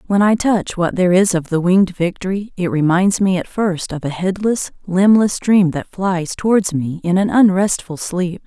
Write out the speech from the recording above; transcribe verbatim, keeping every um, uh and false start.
When I touch what there is of the winged victory, it reminds me at first of a headless, limbless dream that flies towards me in an unrestful sleep.